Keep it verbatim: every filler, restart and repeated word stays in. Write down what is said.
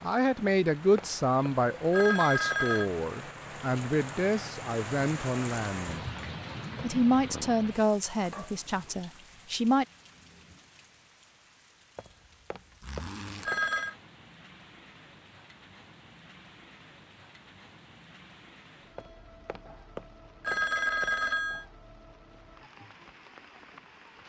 I had made a good sum by all my store, and with this I went on land. But he might turn the girl's head with his chatter. She might